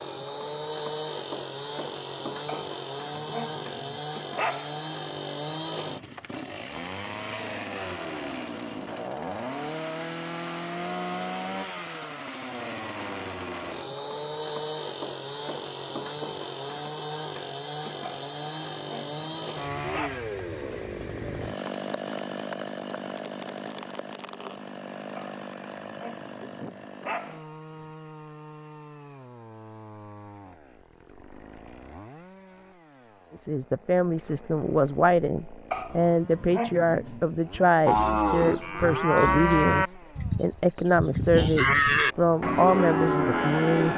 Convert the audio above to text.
Says the family system was widened, and the patriarch of the tribe secured personal obedience and economic service from all members of the community.